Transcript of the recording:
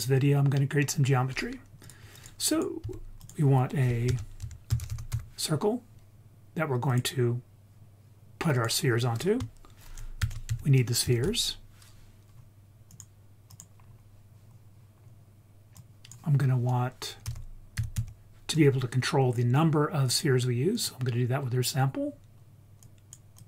this video, I'm going to create some geometry. So we want a circle that we're going to put our spheres onto. We need the spheres. I'm going to want to be able to control the number of spheres we use. So I'm going to do that with our sample.